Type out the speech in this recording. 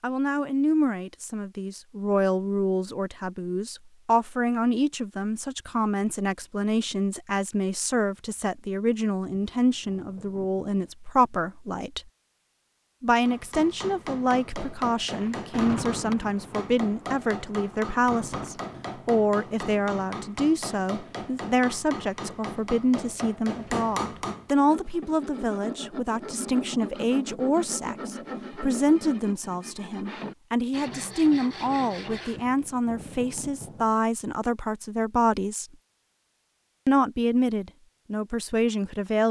I will now enumerate some of these royal rules or taboos, offering on each of them such comments and explanations as may serve to set the original intention of the rule in its proper light. By an extension of the like precaution, kings are sometimes forbidden ever to leave their palaces, or, if they are allowed to do so, their subjects are forbidden to see them abroad. Then all the people of the village, without distinction of age or sex, presented themselves to him, and he had to sting them all with the ants on their faces, thighs, and other parts of their bodies. Not be admitted. No persuasion could avail